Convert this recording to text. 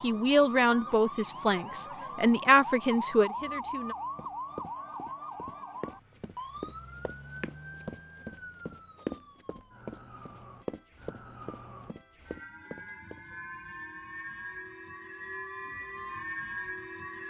He wheeled round both his flanks, and the Africans who had hitherto